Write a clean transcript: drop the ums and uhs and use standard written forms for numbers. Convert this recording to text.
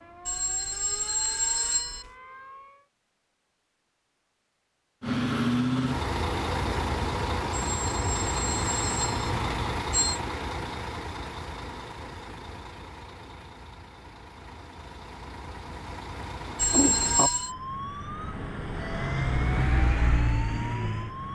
(no speech)